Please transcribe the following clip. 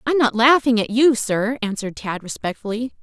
"I'm not laughing at you, sir," answered Tad respectfully.